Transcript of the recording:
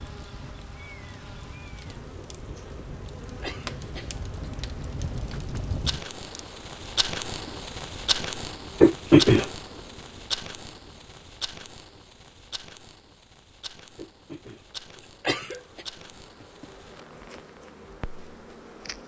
(no speech)